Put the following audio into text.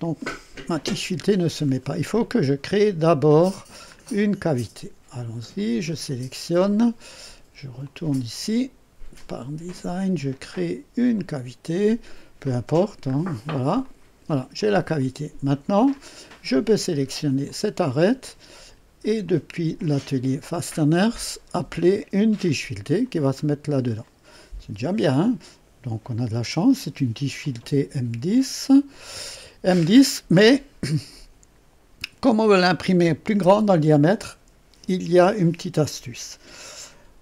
Donc ma tige filetée ne se met pas. Il faut que je crée d'abord une cavité. Allons-y, je sélectionne, je retourne ici, par design, je crée une cavité, peu importe, hein, voilà, j'ai la cavité. Maintenant, je peux sélectionner cette arête et depuis l'atelier Fasteners, appeler une tige filetée qui va se mettre là-dedans. C'est déjà bien, hein? Donc on a de la chance, c'est une tige filetée M10, mais comme on veut l'imprimer plus grand dans le diamètre, il y a une petite astuce.